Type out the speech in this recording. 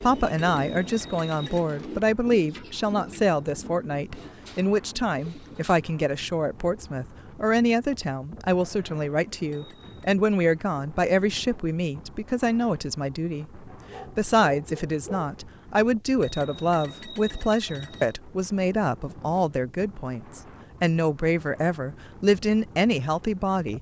Papa and I are just going on board, but I believe shall not sail this fortnight, in which time, if I can get ashore at Portsmouth, or any other town, I will certainly write to you, and when we are gone, by every ship we meet, because I know it is my duty. Besides, if it is not, I would do it out of love, with pleasure. It was made up of all their good points, and no braver ever lived in any healthy body